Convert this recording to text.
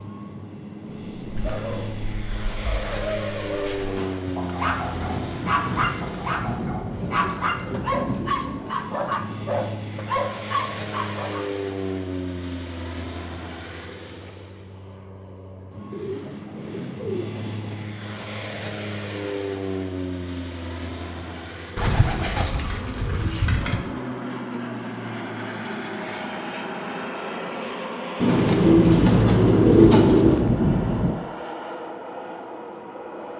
(no speech)